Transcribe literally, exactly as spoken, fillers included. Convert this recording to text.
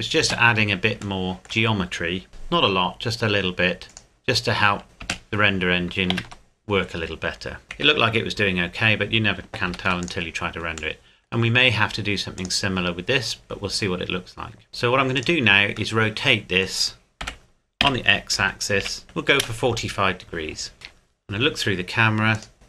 It's just adding a bit more geometry, not a lot, just a little bit, just to help the render engine work a little better. It looked like it was doing okay, but you never can tell until you try to render it. And we may have to do something similar with this, but we'll see what it looks like. So what I'm going to do now is rotate this on the X-axis. We'll go for forty-five degrees. I'm going to look through the camera,